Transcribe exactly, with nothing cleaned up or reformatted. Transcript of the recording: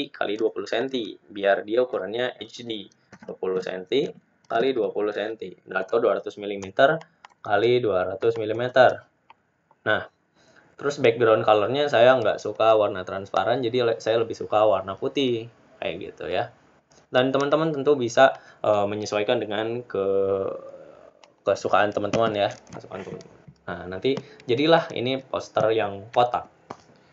kali dua puluh sentimeter biar dia ukurannya H D. dua puluh sentimeter kali dua puluh sentimeter atau dua ratus milimeter kali dua ratus milimeter. Nah, terus background colornya saya nggak suka warna transparan, jadi saya lebih suka warna putih kayak gitu ya. Dan teman-teman tentu bisa uh, menyesuaikan dengan ke kesukaan teman-teman ya, kesukaan teman-teman. Nah, nanti jadilah ini poster yang kotak.